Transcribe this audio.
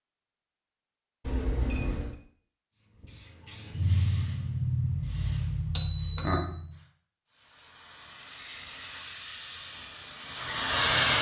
(no speech)